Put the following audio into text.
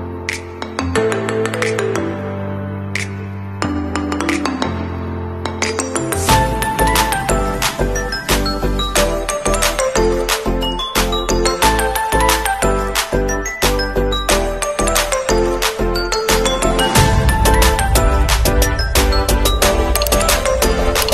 (no speech)